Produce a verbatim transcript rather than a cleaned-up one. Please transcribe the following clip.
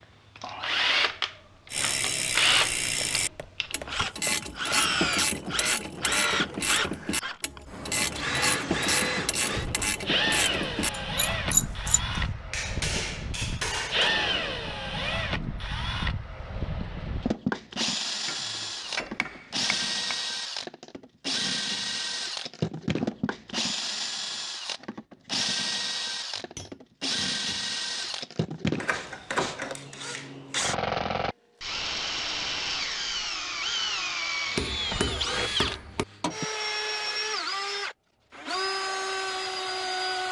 (no speech)